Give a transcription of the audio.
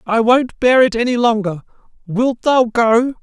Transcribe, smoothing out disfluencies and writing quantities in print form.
I won't bear it any longer. Wilt thou go?"